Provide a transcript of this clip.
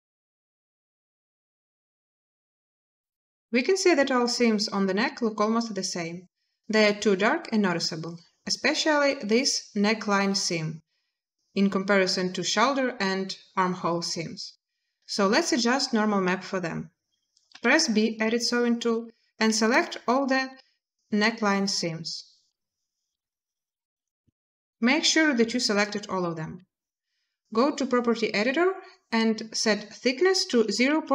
We can see that all seams on the neck look almost the same. They are too dark and noticeable, especially this neckline seam, in comparison to shoulder and armhole seams. So let's adjust normal map for them. Press B, Edit Sewing tool, and select all the neckline seams. Make sure that you selected all of them. Go to Property Editor and set thickness to 0.0